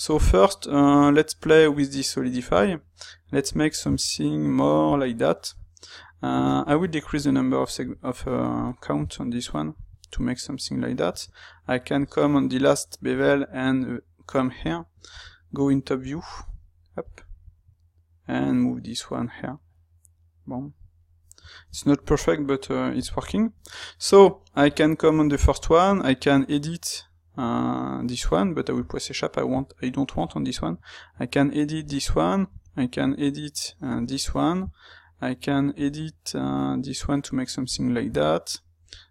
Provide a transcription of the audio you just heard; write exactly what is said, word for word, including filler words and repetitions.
So first, uh, let's play with the Solidify. Let's make something more like that. Uh, I will decrease the number of, seg of uh, count on this one to make something like that. I can come on the last bevel and come here, go in top view, up, and move this one here. Boom. It's not perfect, but uh, it's working. So I can come on the first one. I can edit uh, this one, but I will press a sharp. I want. I don't want on this one. I can edit this one. I can edit uh, this one. I can edit uh, this one to make something like that.